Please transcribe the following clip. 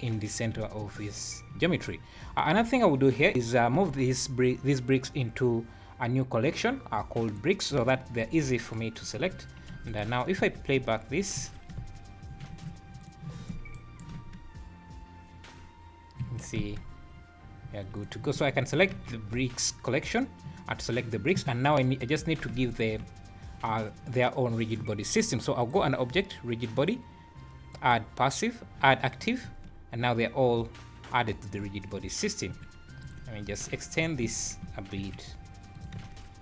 in the center of this geometry. Another thing I will do here is move these bricks into a new collection called bricks, so that they're easy for me to select. And now if I play back this, you can see we are good to go. So I can select the bricks collection and select the bricks, and now I just need to give them their own rigid body system. So I'll go on object, rigid body, add passive, add active, and now they're all added to the rigid body system. Let me just extend this a bit.